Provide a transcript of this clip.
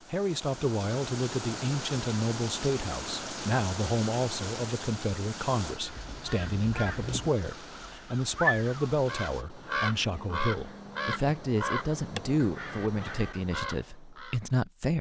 Harry stopped a while to look at the ancient and noble State House, now the home also of the Confederate Congress, standing in Capitol Square, and the spire of the bell tower on Shockoe Hill. The fact is, it doesn't do for women to take the initiative. It's not fair.